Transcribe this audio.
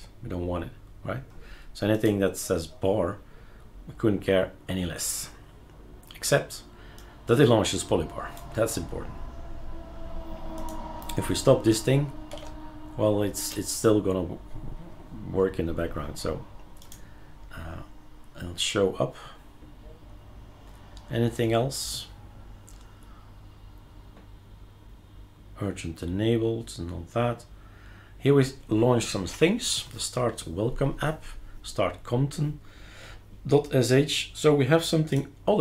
We don't want it, right? So anything that says bar, we couldn't care any less. Except that it launches polybar. That's important. If we stop this thing, well, it's still gonna work in the background. So it'll show up. Anything else? Urgent enabled and all that. Here we launch some things. The start welcome app, start content.sh. So we have something other